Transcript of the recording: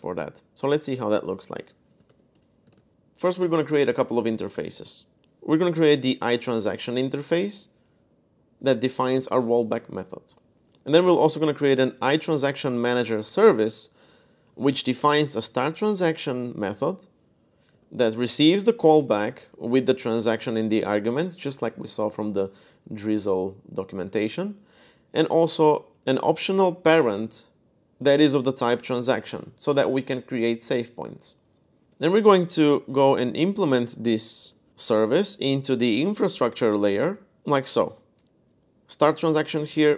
for that. So let's see how that looks like. First, we're going to create a couple of interfaces. We're going to create the iTransaction interface that defines our rollback method. And then we're also going to create an iTransaction Manager service, which defines a start transaction method that receives the callback with the transaction in the arguments, just like we saw from the Drizzle documentation, and also an optional parent that is of the type transaction, so that we can create save points. Then we're going to go and implement this service into the infrastructure layer, like so. Start transaction here,